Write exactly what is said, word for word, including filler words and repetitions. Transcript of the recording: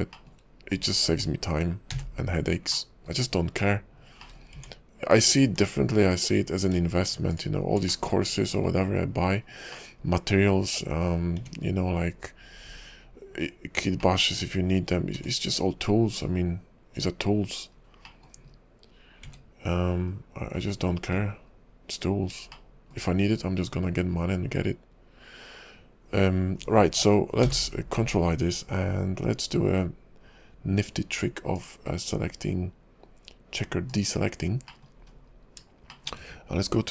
it, it just saves me time and headaches. I just don't care. I see it differently. I see it as an investment, you know, all these courses or whatever I buy, materials, um, you know, like kit bashes if you need them. It's just all tools. I mean, these are tools. Um, I just don't care. It's tools. If I need it, I'm just gonna get money and get it. Um, right, so let's uh, control I this and let's do a nifty trick of uh, selecting checker deselecting. Uh, let's go to